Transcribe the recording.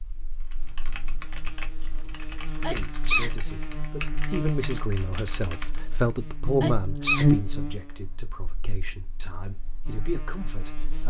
Yes, it's courtesy. But even Mrs. Greenlow herself felt that the poor man had been subjected to provocation. Time, it'd be a comfort